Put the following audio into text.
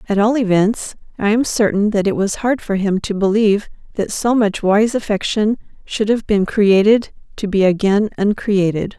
At all events, I am certain that it was hard for him to believe that so much wise affection should have been created to be again uncreated.